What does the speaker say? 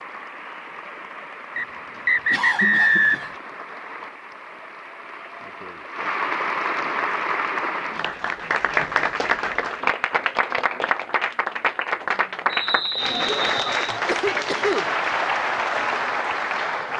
(no speech)